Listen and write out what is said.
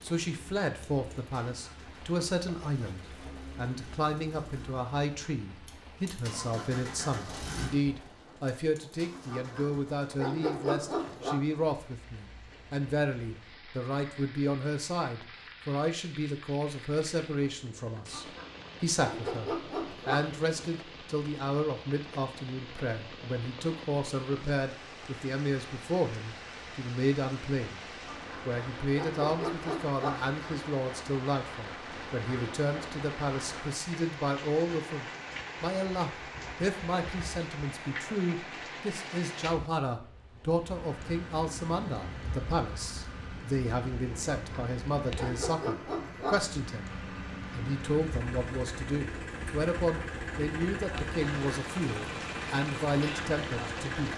So she fled forth the palace to a certain island, and climbing up into a high tree, hid herself in its summit. Indeed, I fear to take thee and go without her leave, lest she be wroth with me. And verily, the right would be on her side, for I should be the cause of her separation from us. He sat with her, and rested till the hour of mid-afternoon prayer, when he took horse and repaired with the emirs before him to the Maidan plain, where he played at arms with his father and his lords till nightfall, when he returned to the palace preceded by all of them. By Allah, if my presentiments be true, this is Jauhara, daughter of King Al-Samandal, the palace. They, having been sent by his mother to his succor, questioned him, and he told them what was to do, whereupon they knew that the king was a fool and violent-tempered to boot.